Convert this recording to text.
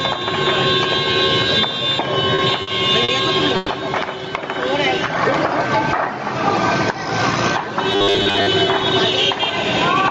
(no speech)